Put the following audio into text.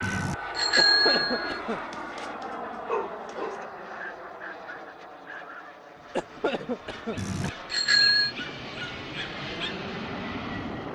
(no speech)